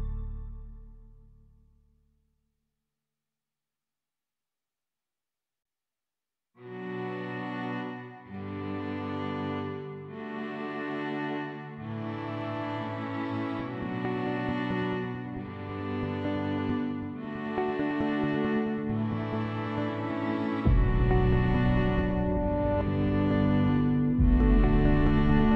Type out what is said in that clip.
(no speech)